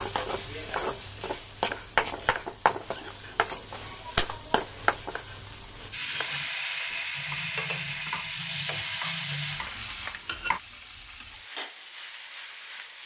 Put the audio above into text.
(no speech)